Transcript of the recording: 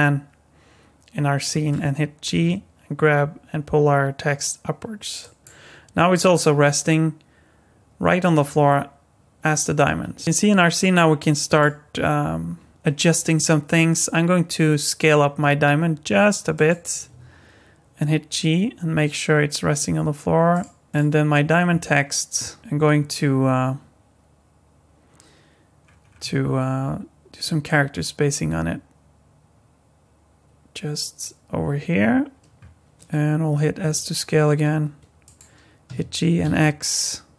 in our scene and hit G and grab and pull our text upwards. Now it's also resting right on the floor as the diamonds. You can see in our scene now we can start adjusting some things. I'm going to scale up my diamond just a bit and hit G and make sure it's resting on the floor. And then my diamond text, I'm going to do some character spacing on it. Just over here. And we'll hit S to scale again. Hit G and X.